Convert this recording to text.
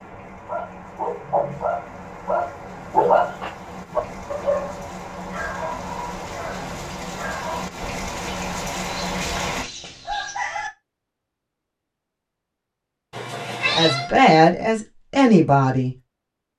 As bad as anybody.